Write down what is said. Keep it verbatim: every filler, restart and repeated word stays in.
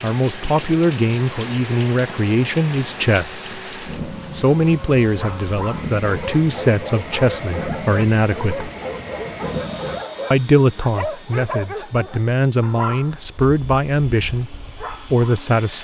Our most popular game for evening recreation is chess. So many players have developed that our two sets of chessmen are inadequate. By dilettante methods, but demands a mind spurred by ambition or the satisfaction